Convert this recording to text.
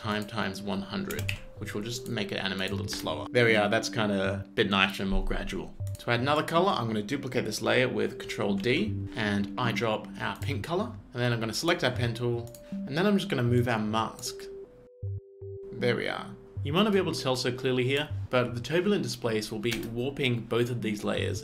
time times 100, which will just make it animate a little slower. There we are, that's kind of a bit nicer and more gradual. To add another color, I'm going to duplicate this layer with Control D and eyedrop our pink color. And then I'm going to select our pen tool, and then I'm just going to move our mask. There we are. You might not be able to tell so clearly here, but the turbulent displace will be warping both of these layers